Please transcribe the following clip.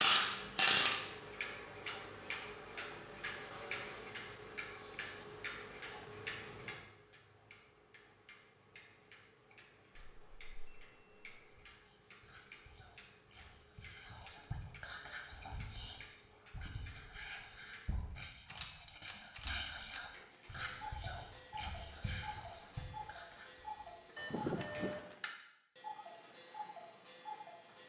(no speech)